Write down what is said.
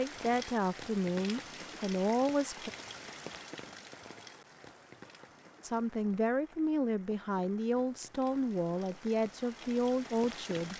That afternoon, when all was quiet, something very familiar behind the old stone wall at the edge of the old orchard.